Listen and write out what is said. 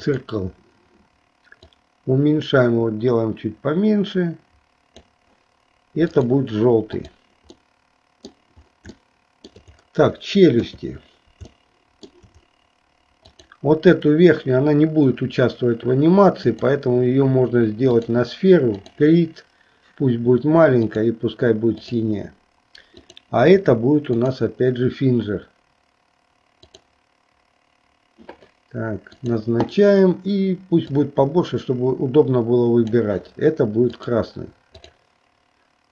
циркл. Уменьшаем его, делаем чуть поменьше. Это будет желтый. Так, челюсти. Вот эту верхнюю, она не будет участвовать в анимации, поэтому ее можно сделать на сферу, грид. Пусть будет маленькая и пускай будет синяя. А это будет у нас опять же финджер. Так, назначаем и пусть будет побольше, чтобы удобно было выбирать. Это будет красный.